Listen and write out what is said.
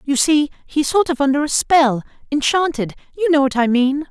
You see, he's sort of under a spell, enchanted, you know what I mean.